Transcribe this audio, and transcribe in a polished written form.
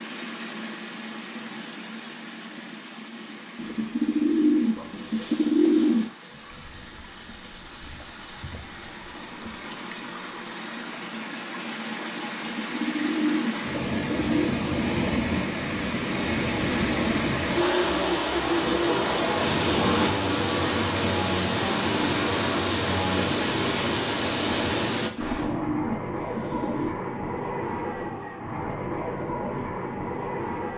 (no speech)